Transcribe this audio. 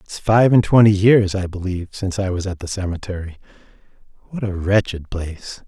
It's 5 and 20 years, I believe, since I was at the cemetery. What a wretched place.